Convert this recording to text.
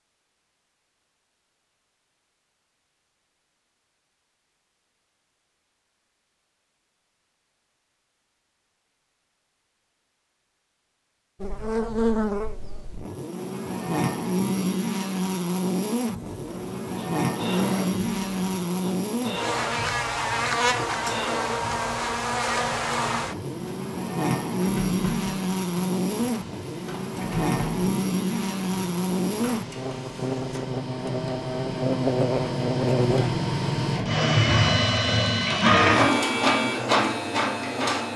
(no speech)